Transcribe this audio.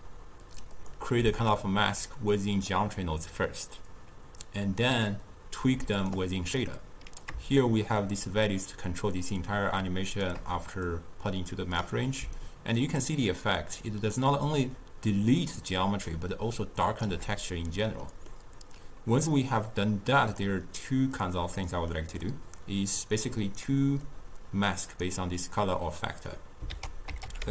create a kind of a mask within geometry nodes first, and then tweak them within shader. Here we have these values to control this entire animation after putting to the map range, and you can see the effect. It does not only delete the geometry, but also darken the texture in general. Once we have done that, there are two kinds of things I would like to do. Is basically to mask based on this color or factor.